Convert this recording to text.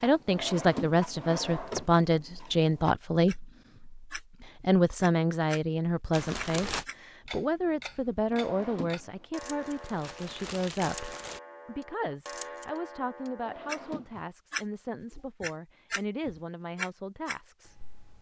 I don't think she's like the rest of us, responded Jane thoughtfully, and with some anxiety in her pleasant face. But whether it's for the better or the worse, I can't hardly tell till she grows up. Because I was talking about household tasks in the sentence before, and it is one of my household tasks.